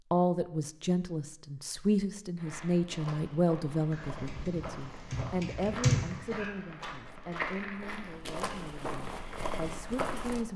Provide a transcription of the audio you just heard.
All that was gentlest and sweetest in his nature might well develop with rapidity, and every accidental reference, and in him there was no regret, by swift degrees